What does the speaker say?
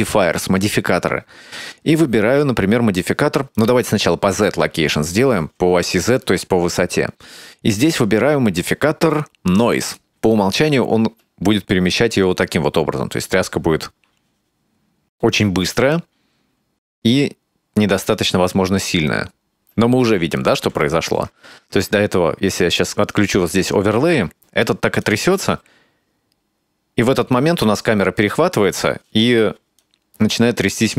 modifiers, модификаторы. И выбираю, например, модификатор. Ну, давайте сначала по Z-location сделаем, по оси Z, то есть по высоте. И здесь выбираю модификатор Noise. По умолчанию он будет перемещать ее вот таким вот образом. То есть тряска будет очень быстрая и недостаточно, возможно, сильная. Но мы уже видим, да, что произошло. То есть до этого, если я сейчас отключу вот здесь оверлей, этот так и трясется. И в этот момент у нас камера перехватывается и начинает трястись